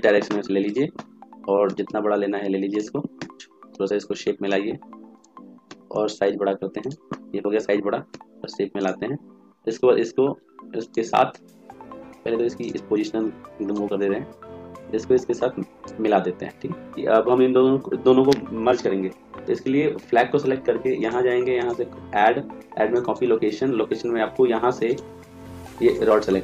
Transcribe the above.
Direction में से ले लीजिए और जितना बड़ा लेना है ले लीजिए इसको। थोड़ा सा इसको शेप में लाइए और साइज बड़ा करते हैं। ये हो गया साइज बड़ा और शेप में लाते हैं। इसको इसके साथ पहले तो इसकी इस पोजीशन एकदम वो कर दे रहे हैं, इसको इसके साथ मिला देते हैं। ठीक, अब हम इन दोनों को मर्ज करेंगे। तो इसके लिए फ्लैग को सिलेक्ट करके यहाँ जाएंगे, यहाँ से ऐड में कॉपी लोकेशन में आपको यहाँ से ये रॉड सेलेक्ट